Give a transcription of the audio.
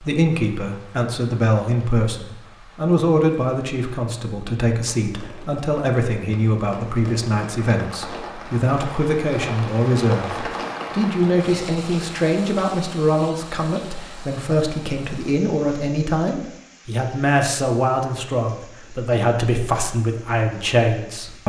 The innkeeper answered the bell in person, and was ordered by the chief constable to take a seat and tell everything he knew about the previous night's events, without equivocation or reserve. "Did you notice anything strange about Mr. Ronald's conduct when first he came to the inn, or at any time?" "He had mares so wild and strong that they had to be fastened with iron chains."